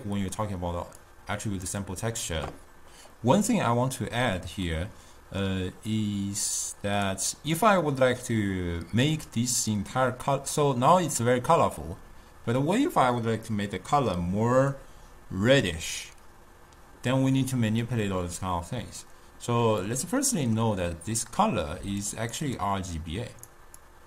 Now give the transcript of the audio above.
when you're talking about the attribute sample texture. One thing I want to add here is that if I would like to make this entire color, so now it's very colorful, but what if I would like to make the color more reddish? Then we need to manipulate all these kind of things. So let's firstly know that this color is actually RGBA.